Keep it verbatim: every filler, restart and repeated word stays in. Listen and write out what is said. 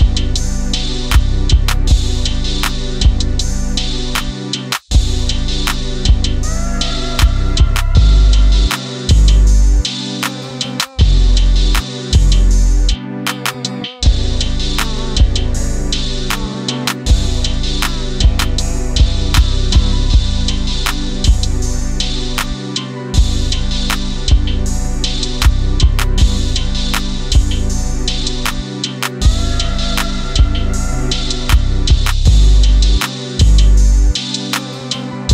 (no speech)